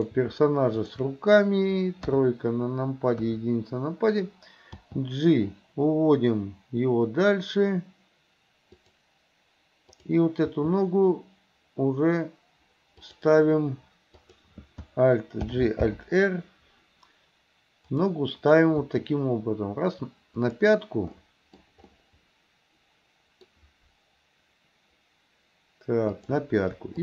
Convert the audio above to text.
Персонажа с руками, тройка на нампаде, единица на нампаде. G, уводим его дальше. И вот эту ногу уже ставим Alt-G, Alt-R. Ногу ставим вот таким образом. Раз на пятку. Так, на пятку.